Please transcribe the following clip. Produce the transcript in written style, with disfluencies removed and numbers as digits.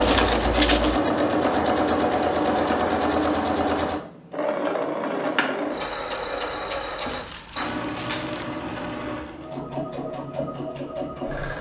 (no speech)